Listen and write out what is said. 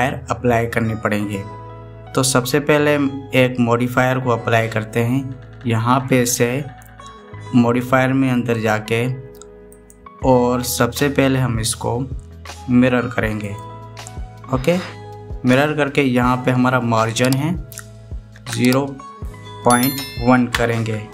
Apply करने पड़ेंगे। तो सबसे पहले एक मॉडिफायर को अप्लाई करते हैं। यहाँ पे से मॉडिफायर में अंदर जाके और सबसे पहले हम इसको मिरर करेंगे। ओके, मिरर करके यहाँ पे हमारा मार्जिन है 0.1 करेंगे।